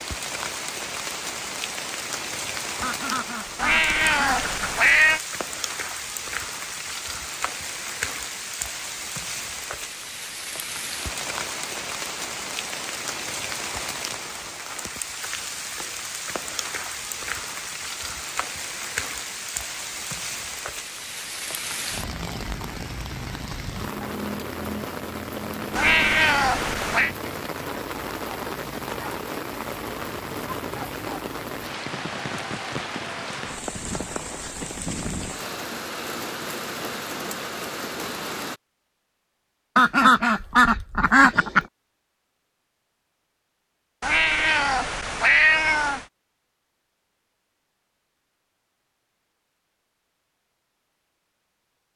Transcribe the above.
(no speech)